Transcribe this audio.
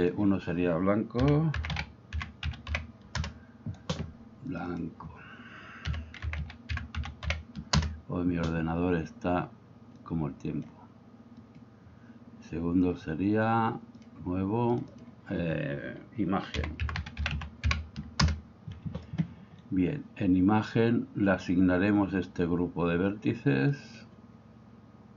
Uno sería blanco. Hoy mi ordenador está como el tiempo. Segundo sería nuevo, imagen. Bien, en imagen le asignaremos este grupo de vértices.